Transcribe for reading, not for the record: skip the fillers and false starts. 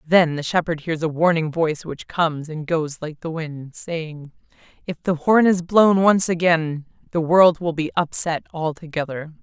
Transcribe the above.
Then the shepherd hears a warning voice which comes and goes like the wind, saying, "If the horn is blown once again, the world will be upset altogether."